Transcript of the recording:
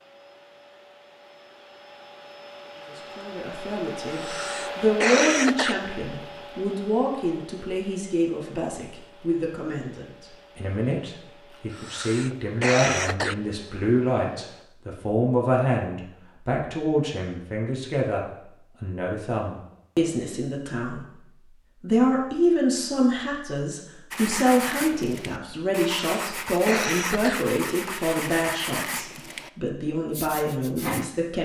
Affirmative. The world champion would walk in to play his game of basic with the commandant. In a minute, he could see dimly outlined in this blue light the form of a hand, back towards him, fingers together, and no thumb. Business in the town. There are even some hatters who sell hunting caps ready shot, torn and perforated for the bad shots. But the only buyer is the